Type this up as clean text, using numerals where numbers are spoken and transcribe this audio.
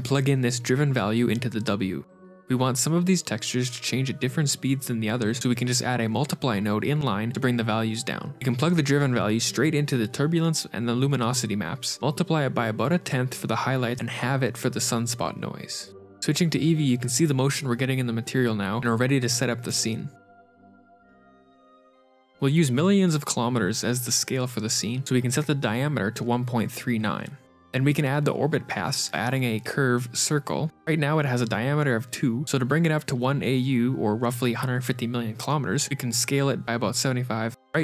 plug in this driven value into the W. We want some of these textures to change at different speeds than the others, so we can just add a multiply node inline to bring the values down. We can plug the driven value straight into the turbulence and the luminosity maps, multiply it by about 1/10 for the highlight, and have it for the sunspot noise. Switching to Eevee, you can see the motion we're getting in the material now, and we're ready to set up the scene. We'll use millions of kilometers as the scale for the scene, so we can set the diameter to 1.39. And we can add the orbit paths by adding a curve circle. Right now it has a diameter of 2, so to bring it up to 1 AU, or roughly 150 million kilometers, we can scale it by about 75. Right